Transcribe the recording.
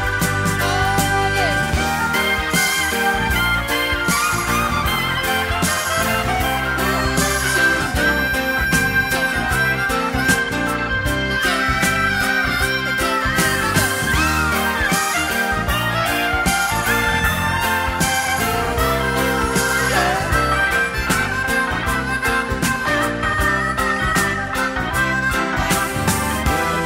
(no speech)